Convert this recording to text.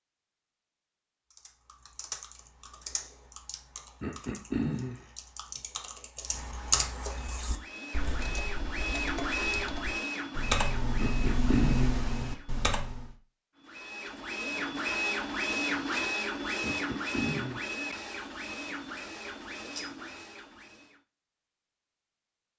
(no speech)